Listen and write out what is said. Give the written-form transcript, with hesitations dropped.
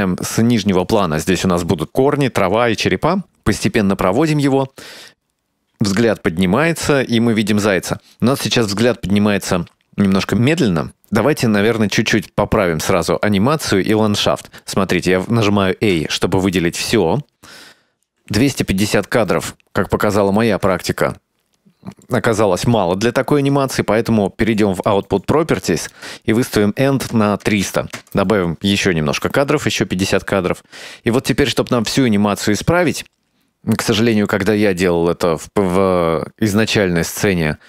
С нижнего плана здесь у нас будут корни, трава и черепа. Постепенно проводим его. Взгляд поднимается, и мы видим зайца. У нас сейчас взгляд поднимается немножко медленно. Давайте, наверное, чуть-чуть поправим сразу анимацию и ландшафт. Смотрите, я нажимаю A, чтобы выделить все. 250 кадров, как показала моя практика, оказалось мало для такой анимации, поэтому перейдем в Output Properties и выставим End на 300. Добавим еще немножко кадров, еще 50 кадров. И вот теперь, чтобы нам всю анимацию исправить, к сожалению, когда я делал это в изначальной сцене,